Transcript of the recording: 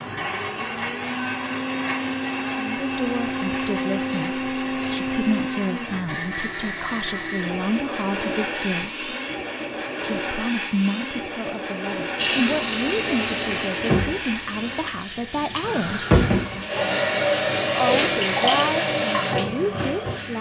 Open door and stood listening. She could not hear a sound and tiptoed cautiously along the hall to the stairs. She had promised not to tell of the letter, and what reason could she give for creeping out of the house at that hour? Oh, to rise and salute this